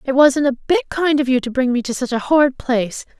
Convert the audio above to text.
It wasn't a bit kind of you to bring me to such a horrid place.